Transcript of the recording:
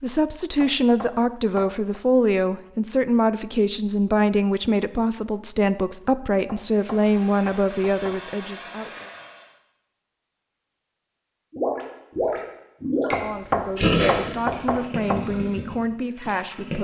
The substitution of the Octavo for the folio, and certain modifications in binding which made it possible to stand books upright instead of laying one above the other with edges outward. On for both. The stock from the frame bringing me corned beef hash with